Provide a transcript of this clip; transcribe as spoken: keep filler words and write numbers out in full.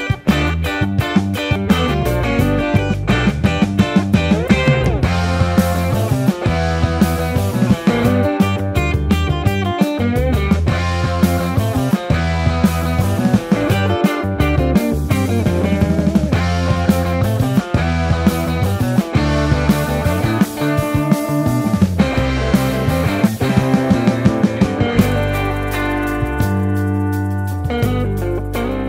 (no speech)